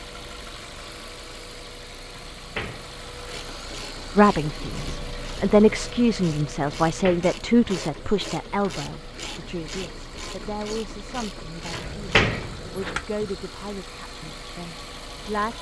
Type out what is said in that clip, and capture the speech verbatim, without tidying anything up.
Grabbing things, and then excusing himself by saying that Tootles had pushed her elbow. The truth is that there was something about Tootles which goaded the pirate captain to them. Black